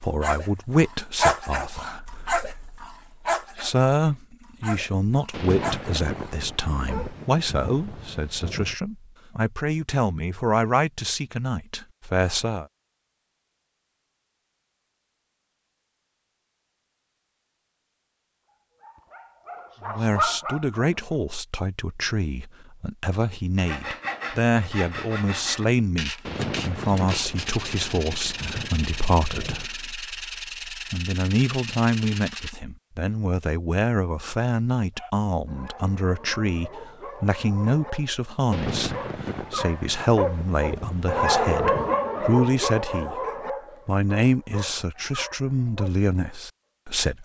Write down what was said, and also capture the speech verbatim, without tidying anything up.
for I would wit, said Arthur. Sir, ye shall not wit as at this time. Why so? said Sir Tristram. I pray you tell me, for I ride to seek a knight. Fair sir, where stood a great horse tied to a tree, and ever he neighed. There he had almost slain me, and from us he took his horse and departed. And in an evil time we met with him. Then were they ware of a fair knight armed under a tree, lacking no piece of harness, save his helm lay under his head. Truly, said he, my name is Sir Tristram de Lyonesse. Said